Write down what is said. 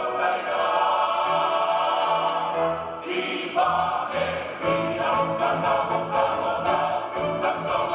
(no speech)